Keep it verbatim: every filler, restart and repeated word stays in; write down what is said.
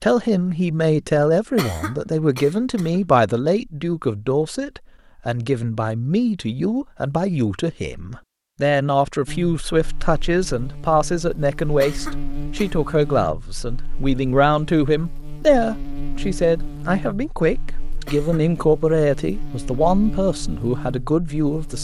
Tell him he may tell everyone that they were given to me by the late Duke of Dorset, and given by me to you, and by you to him." Then, after a few swift touches and passes at neck and waist, she took her gloves, and, wheeling round to him, "There," she said, "I have been quick. Given Incorporeity was the one person who had a good view of the